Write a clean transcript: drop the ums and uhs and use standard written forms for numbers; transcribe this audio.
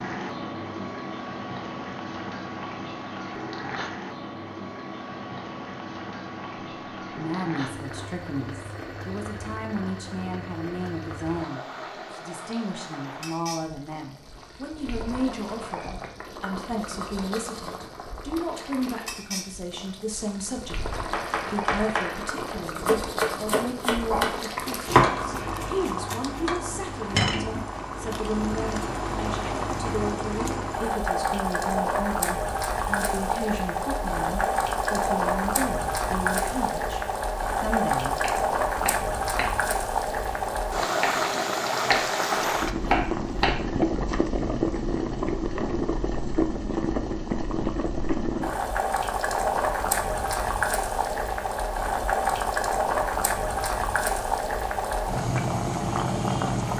Madness had stricken us. There was a time when each man had a name of his own to distinguish him from all other men. When you have made your offering, and thanks have been elicited, do not bring back the conversation to the same subject. Be careful, particularly, of making your act of questions. He is one who will settle the matter, said the woman then, and she had to go through, if it has been at any order, and the occasion of hotline, or for your own good, in your courage. Come then.